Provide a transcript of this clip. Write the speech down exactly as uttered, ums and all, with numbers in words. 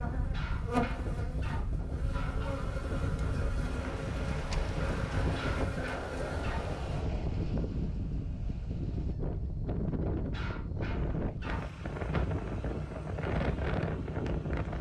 (no speech)